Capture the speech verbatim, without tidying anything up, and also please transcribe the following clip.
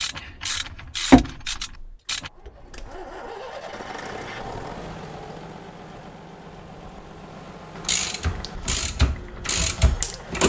(no speech)